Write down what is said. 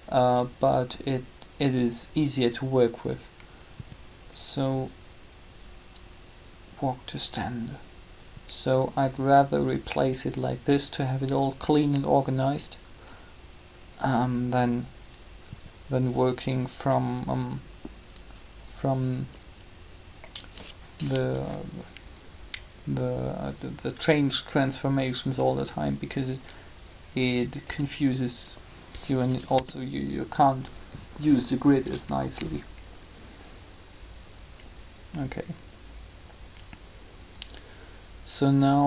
but it is easier to work with. So walk to stand. So I'd rather replace it like this to have it all clean and organized than working from the change transformations all the time, because it confuses you, and also you can't use the grid as nicely. Okay. So now